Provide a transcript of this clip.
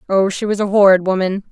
Oh, she was a horrid woman.